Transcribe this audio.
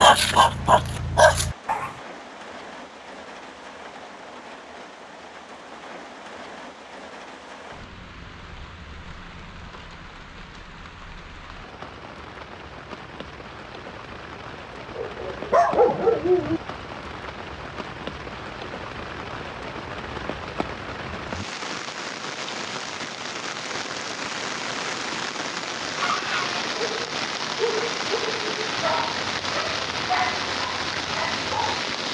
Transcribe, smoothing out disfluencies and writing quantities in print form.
(no speech)